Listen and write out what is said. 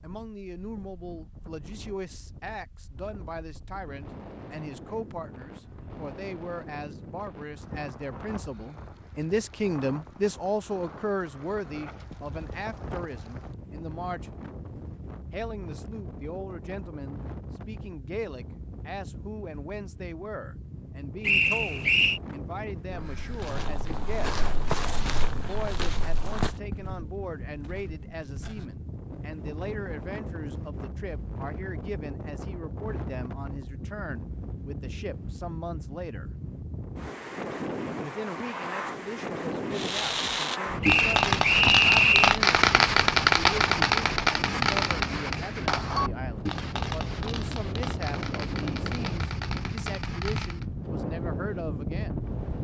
among the innumerable flagitious acts done by this tyrant and his co-partners, for they were as barbarous as their principal, in this kingdom, this also occurs worthy of an aphorism in the margin. Hailing the sloop, the older gentleman, speaking Gaelic, asked who and whence they were, and being told, invited them ashore as his guests. The boy was at once taken on board and rated as a seaman, and the later adventures of the trip are here given as he reported them on his return with the ship some months later. Within a week, an expedition was fitted out containing several popular ministers who wished to visit and discover the inhabitants of the island, but through some mishap of the seas, this expedition was never heard of again.